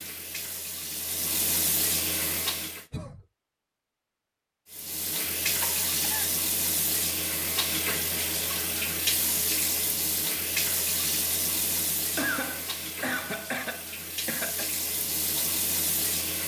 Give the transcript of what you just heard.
(no speech)